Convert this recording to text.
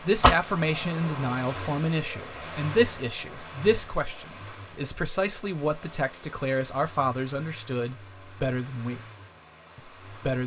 This affirmation and denial form an issue, and this issue, this question, is precisely what the text declares our fathers understood better than we.